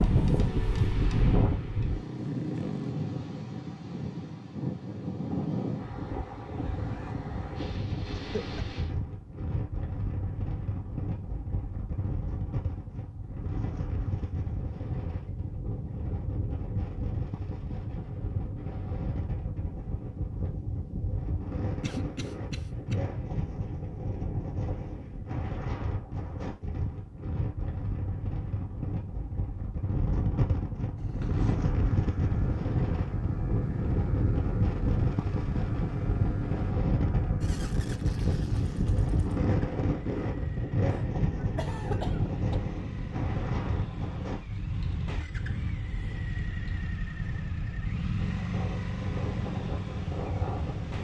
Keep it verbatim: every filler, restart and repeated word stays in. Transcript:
(no speech)